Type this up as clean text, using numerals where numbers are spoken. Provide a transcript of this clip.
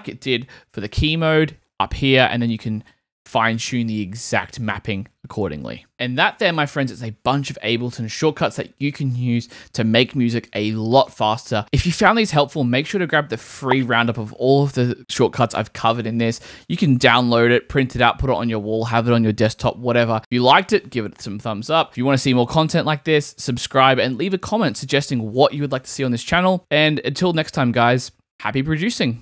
it did for the key mode up here, and then you can fine-tune the exact mapping accordingly. And that there, my friends, is a bunch of Ableton shortcuts that you can use to make music a lot faster. If you found these helpful, make sure to grab the free roundup of all of the shortcuts I've covered in this. You can download it, print it out, put it on your wall, have it on your desktop, whatever. If you liked it, give it some thumbs up. If you want to see more content like this, subscribe and leave a comment suggesting what you would like to see on this channel. And until next time, guys, happy producing.